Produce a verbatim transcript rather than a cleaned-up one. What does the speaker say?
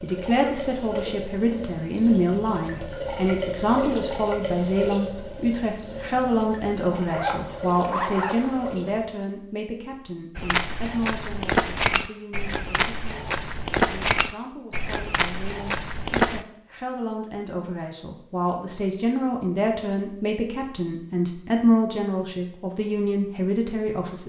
He declared the stadholdership hereditary in the male line, and its example was followed by Zeeland, Utrecht, Gelderland and Overijssel, while the States General in their turn made the captain and admiral of the Union example was followed by Zeeland, Utrecht, Gelderland and Overijssel, while the States General in their turn made the captain and admiral generalship of the Union hereditary offices.